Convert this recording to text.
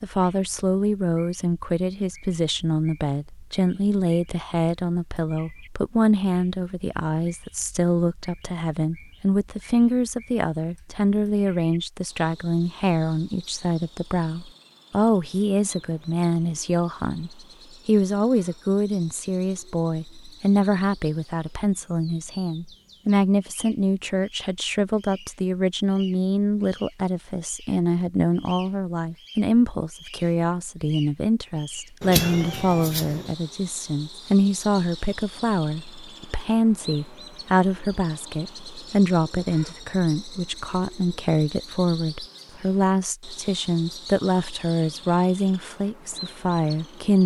The father slowly rose and quitted his position on the bed, gently laid the head on the pillow, put one hand over the eyes that still looked up to heaven, and with the fingers of the other tenderly arranged the straggling hair on each side of the brow. "Oh, he is a good man, is Johann. He was always a good and serious boy, and never happy without a pencil in his hand." The magnificent new church had shriveled up to the original mean little edifice Anna had known all her life. An impulse of curiosity and of interest led him to follow her at a distance, and he saw her pick a flower, a pansy, out of her basket, and drop it into the current, which caught and carried it forward. Her last petitions that left her as rising flakes of fire, kindled